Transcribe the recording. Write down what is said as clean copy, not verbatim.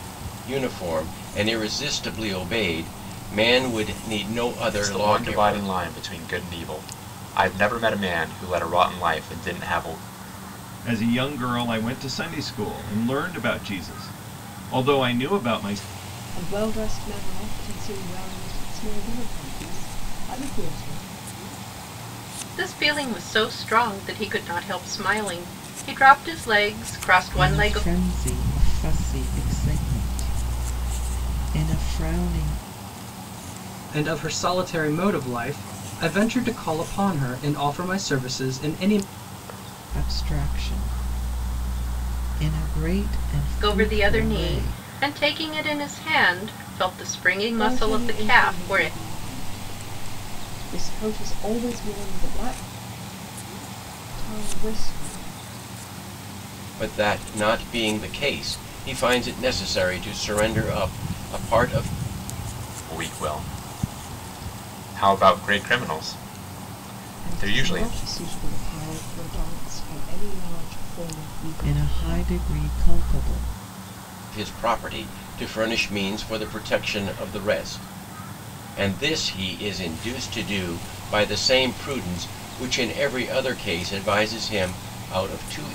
uniform, and irresistibly obeyed, man would need no other law. It's the one dividing line between good and evil. I've never met a man who led a rotten life and didn't have a... As a young girl, I went to Sunday school and learned about Jesus. Although I knew about my... A well-dressed man often seemed well-used at small dinner parties. I would feel so. This feeling was so strong that he could not help smiling. He dropped his legs, crossed one leg... In a frenzy of fussy excitement. In a frowning... And of her solitary mode of life, I ventured to call upon her and offer my services in any... abstraction. In a great and... over the other knee, and taking it in his hand, felt the springing muscle of the calf where it... His coat was always worn with a black wrist. But that not being the case, he finds it necessary to surrender up a part of... weak will. How about great criminals? They're usually... not suitable apparel for dance or any large form of... in a high degree culpable. His property to furnish means for the protection of the rest. And this he is induced to do by the same prudence which in every other case advises him out of 2